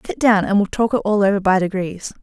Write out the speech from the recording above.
Sit down and we'll talk it all over by degrees.